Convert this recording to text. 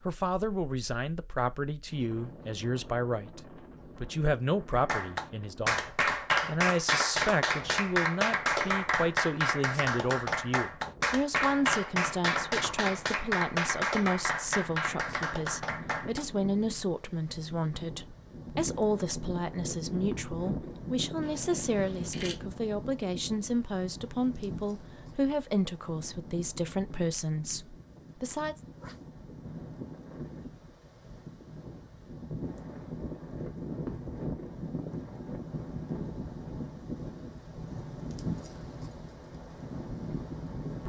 Her father will resign the property to you as yours by right, but you have no property in his daughter, and I suspect that she will not be quite so easily handed over to you. There is one circumstance which tries the politeness of the most civil shopkeepers. It is when an assortment is wanted. As all this politeness is mutual, we shall necessarily speak of the obligations imposed upon people who have intercourse with these different persons. Besides